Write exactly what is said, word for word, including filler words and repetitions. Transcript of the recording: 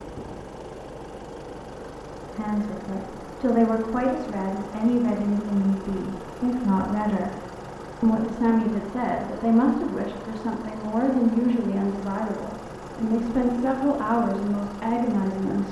Hands were put, till they were quite as red as any red Indian need be, if not redder. And what the Samis had said, that they must have wished for something more than usually undesirable, and they spent several hours in most agonizing